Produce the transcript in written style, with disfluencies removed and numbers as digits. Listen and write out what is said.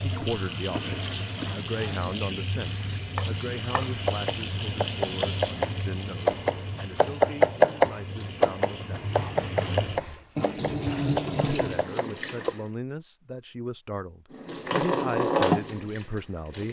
He quartered the office. A greyhound on the scent. A greyhound with glasses tilted forward on his thin nose, and a silky, indecisive brown moustache. He looked at her with such loneliness that she was startled. But his eyes faded into impersonality,